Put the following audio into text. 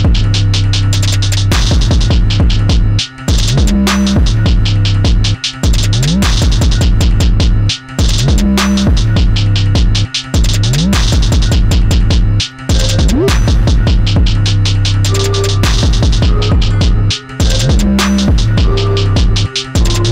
(no speech)